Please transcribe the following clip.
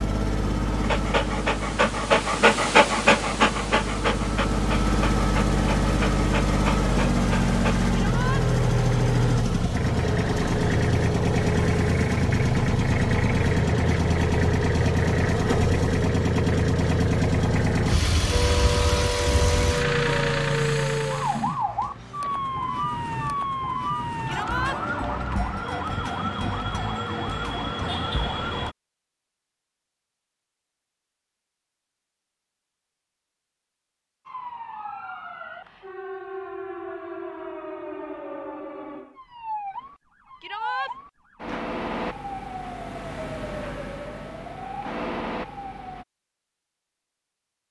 (no speech)